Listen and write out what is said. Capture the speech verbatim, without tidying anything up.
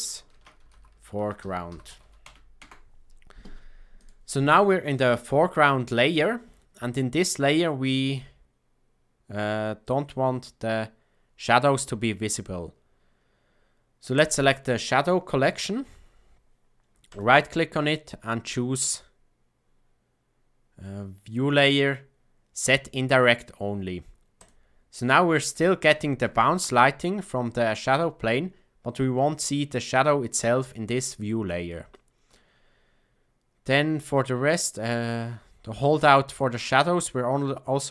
foreground. So now we're in the foreground layer, and in this layer we uh, don't want the shadows to be visible. So let's select the shadow collection, right click on it and choose uh, view layer, set indirect only. So now we're still getting the bounce lighting from the shadow plane, but we won't see the shadow itself in this view layer. Then for the rest, uh, the holdout for the shadows, we're only also